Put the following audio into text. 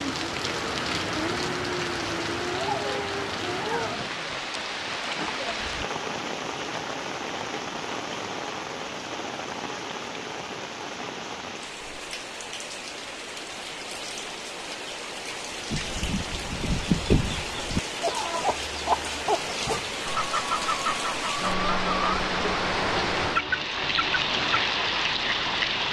(no speech)